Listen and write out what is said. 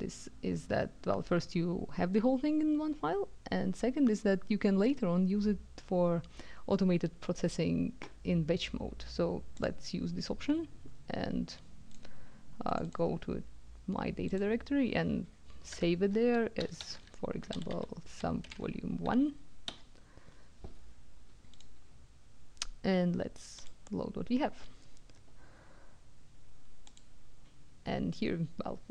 This is that, well, first you have the whole thing in one file, and second is that you can later on use it for automated processing in batch mode. So let's use this option and go to my data directory and save it there as, for example, some volume 1. And let's load what we have. And here, well,